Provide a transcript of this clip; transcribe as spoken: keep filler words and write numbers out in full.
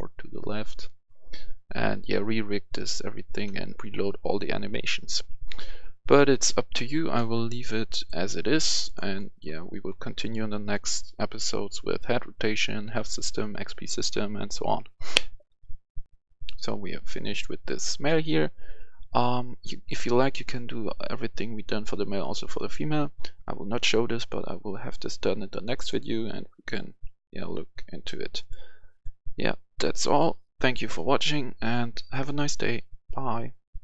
or to the left, and yeah, re-rig this everything and preload all the animations. But it's up to you. I will leave it as it is, and yeah, we will continue in the next episodes with head rotation, health system, X P system, and so on. So we have finished with this male here. Um, you, if you like, you can do everything we done for the male also for the female. I will not show this, but I will have this done in the next video, and we can yeah look into it. Yeah, that's all. Thank you for watching, and have a nice day. Bye.